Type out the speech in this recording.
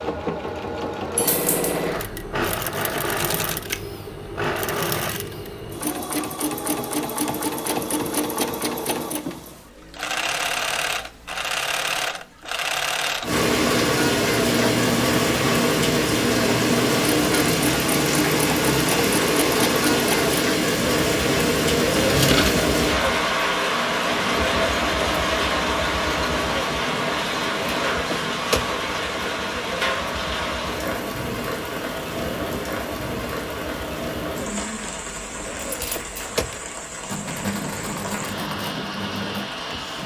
(no speech)